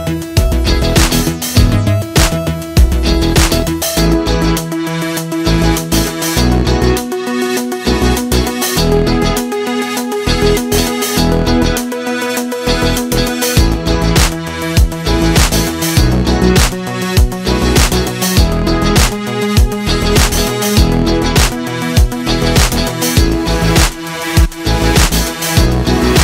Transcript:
(no speech)